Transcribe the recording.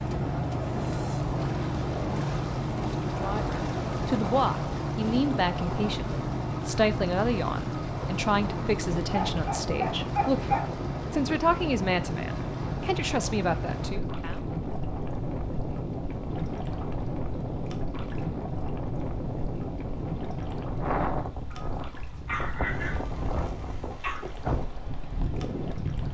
To the block, he leaned back impatiently, stifling another yawn, and trying to fix his attention on the stage. "Look here, since we're talking as man to man, can't you trust me about that too, pal?"